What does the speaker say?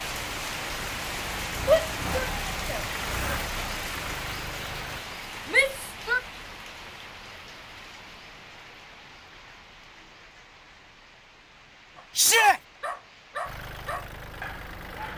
Shit!